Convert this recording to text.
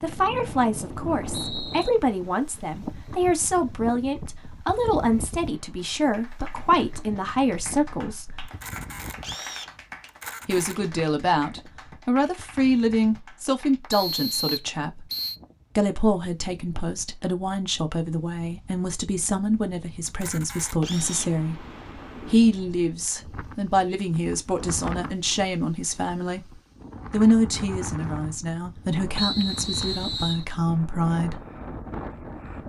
The fireflies, of course. Everybody wants them. They are so brilliant. A little unsteady, to be sure, but quite in the higher circles. He was a good deal about. A rather free-living, self-indulgent sort of chap. Galipaud had taken post at a wine shop over the way and was to be summoned whenever his presence was thought necessary. He lives, and by living he has brought dishonour and shame on his family. There were no tears in her eyes now, and her countenance was lit up by a calm pride.